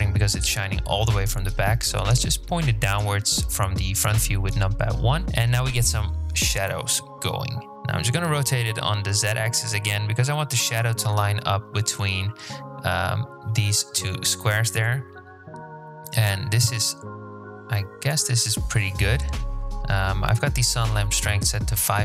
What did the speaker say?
because it's shining all the way from the back. So let's just point it downwards from the front view with numpad 1. And now we get some shadows going. Now I'm just going to rotate it on the Z-axis again because I want the shadow to line up between these two squares there. And this is, I guess this is pretty good. I've got the sun lamp strength set to 5.